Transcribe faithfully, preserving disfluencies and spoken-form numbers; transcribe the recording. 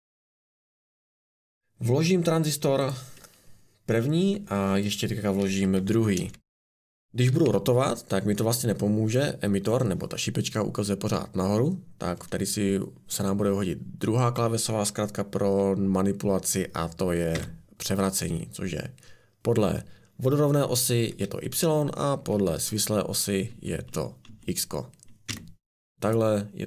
Vložím tranzistor první a ještě teďka vložím druhý. Když budu rotovat, tak mi to vlastně nepomůže, emitor nebo ta šipečka ukazuje pořád nahoru, tak tady si se nám bude hodit druhá klávesová zkratka pro manipulaci a to je převracení, což je podle vodorovné osy je to Y a podle svislé osy je to X. Takhle je